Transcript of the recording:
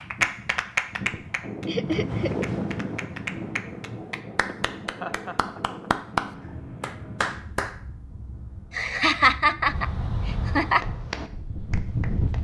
(no speech)